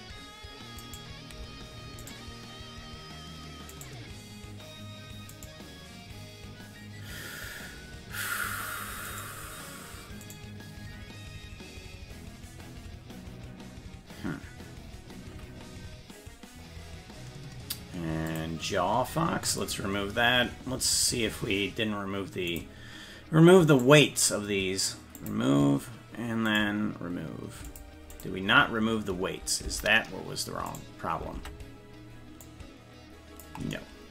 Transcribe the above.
Jaw Fox. Let's remove that. Let's see if we didn't remove the weights of these. Remove and then remove. Did we not remove the weights? Is that what was the wrong problem? No.